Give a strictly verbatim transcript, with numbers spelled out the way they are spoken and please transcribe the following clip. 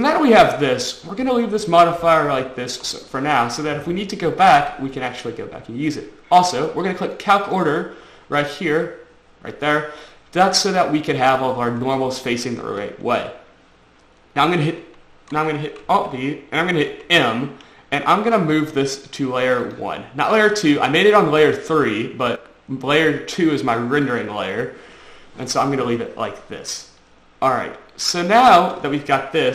Now that we have this, we're going to leave this modifier like this for now, so that if we need to go back, we can actually go back and use it. Also, we're going to click Calc Order right here, right there. That's so that we can have all of our normals facing the right way. Now I'm going to hit, now I'm going to hit Alt D, and I'm going to hit M, and I'm going to move this to layer one. Not layer two. I made it on layer three, but layer two is my rendering layer, and so I'm going to leave it like this. Alright, so now that we've got this,